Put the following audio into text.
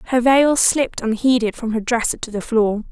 Her veil slipped unheeded from her dresser to the floor.